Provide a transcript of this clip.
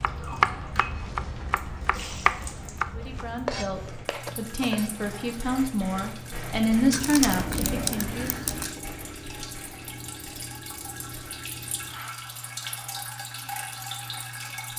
Witty brown silk obtained for a few pounds more, and in this turnout it became beautiful.